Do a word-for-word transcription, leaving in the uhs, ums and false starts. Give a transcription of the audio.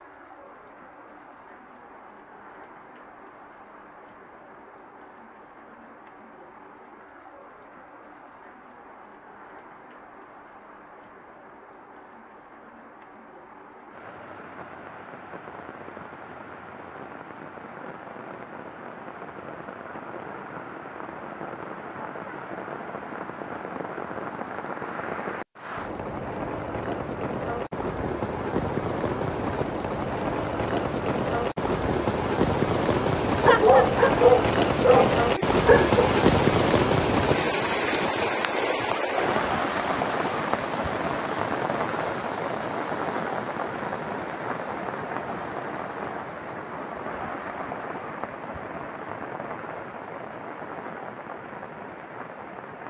(no speech)